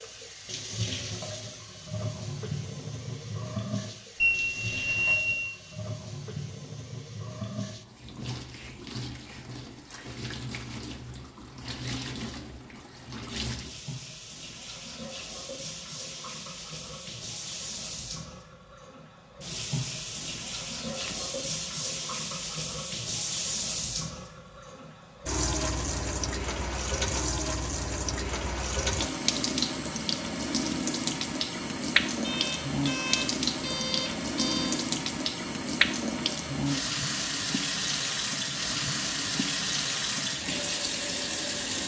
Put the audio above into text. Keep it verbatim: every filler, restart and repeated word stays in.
(no speech)